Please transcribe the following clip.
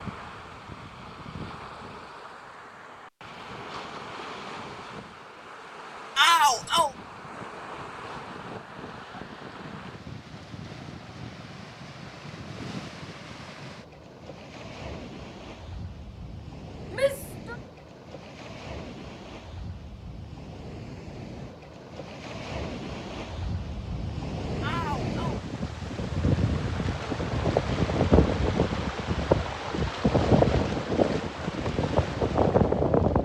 Ow! Ow!